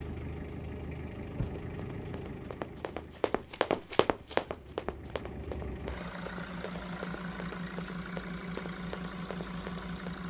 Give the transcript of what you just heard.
(no speech)